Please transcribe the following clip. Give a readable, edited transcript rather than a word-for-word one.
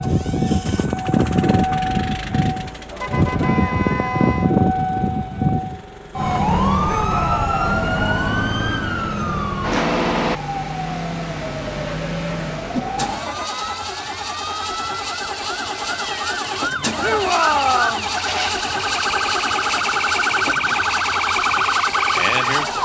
And here's